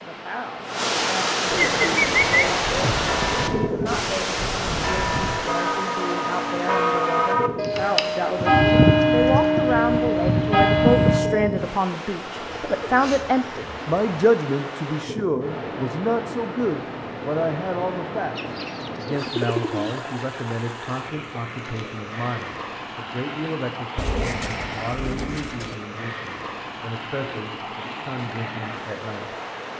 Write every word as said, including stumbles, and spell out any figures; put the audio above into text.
They walked around the lake to where the boat was stranded upon the beach, but found it empty. My judgment, to be sure, was not so good, but I had all the facts. Against melancholy, he recommended constant occupation of mind, a great deal of exercise, moderated eating and drinking, and especially sun drinking at night.